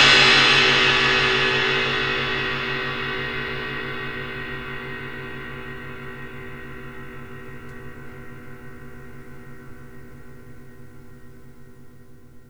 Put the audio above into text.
(no speech)